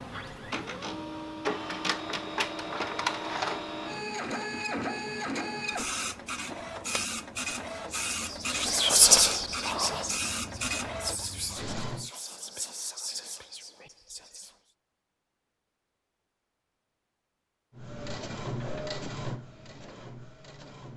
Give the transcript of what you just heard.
(no speech)